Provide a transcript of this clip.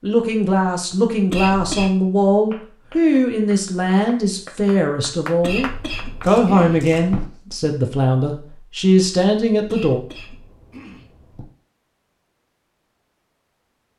Looking glass on the wall, who in this land is fairest of all? Go home again, said the flounder. She is standing at the door.